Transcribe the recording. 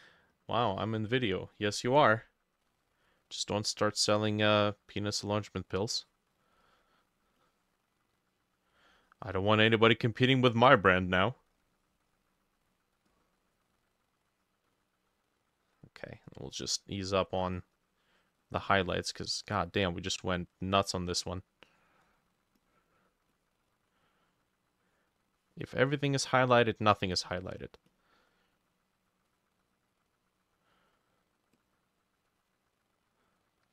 Wow, I'm in video. Yes, you are. Just don't start selling penis enlargement pills. I don't want anybody competing with my brand now. Okay, we'll just ease up on the highlights, because god damn, we just went nuts on this one. If everything is highlighted, nothing is highlighted.